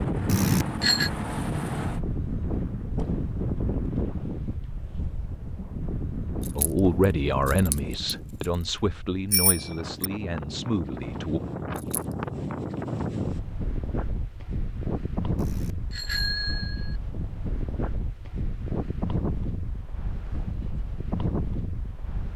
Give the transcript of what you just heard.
Already our enemies on swiftly, noiselessly, and smoothly toward.